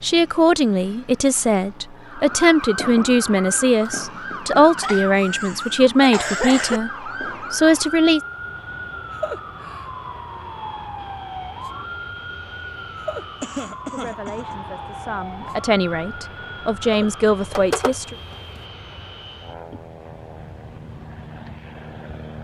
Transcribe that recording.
She accordingly, it is said, attempted to induce Menesius to alter the arrangements which he had made for Peter, so as to release the revelations as to some, at any rate, of James Gilverthwaite's history.